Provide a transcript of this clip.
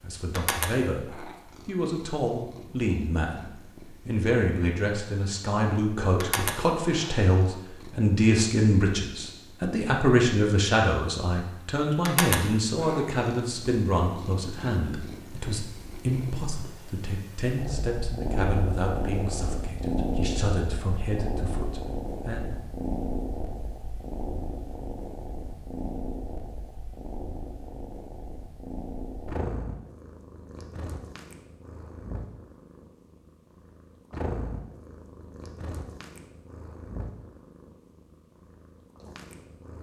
As for Dr. Weber, he was a tall, lean man, invariably dressed in a sky-blue coat with codfish tails and deerskin breeches. At the apparition of the shadows, I turned my head and saw the cabinet's spin run close at hand. It was impossible to take 10 steps in the cabin without being suffocated. He shuddered from head to foot, and